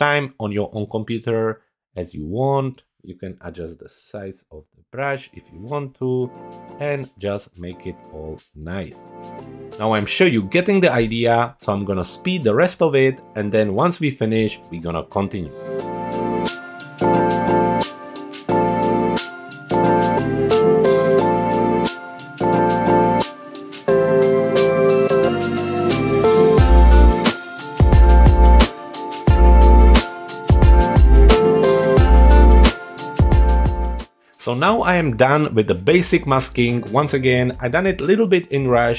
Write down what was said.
time on your own computer as you want. You can adjust the size of the brush if you want to, and just make it all nice. Now I'm sure you're getting the idea, so I'm gonna speed the rest of it, and then once we finish, we're gonna continue. So now I am done with the basic masking. Once again, I done it a little bit in rush